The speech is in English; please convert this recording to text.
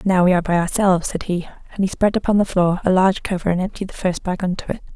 "Now we are by ourselves," said he, and he spread upon the floor a large cover and emptied the first bag into it.